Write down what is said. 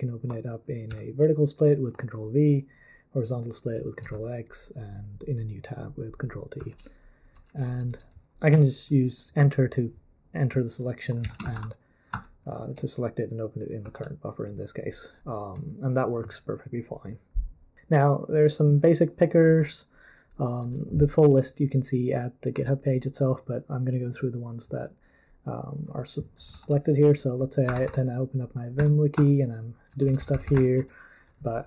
can open it up in a vertical split with Control-V, horizontal split with Control-X, and in a new tab with Control-T. And I can just use Enter to enter the selection and to select it and open it in the current buffer in this case. And that works perfectly fine. Now, there's some basic pickers. The full list you can see at the GitHub page itself, but I'm going to go through the ones that are selected here. So let's say I open up my Vim wiki and I'm doing stuff here, but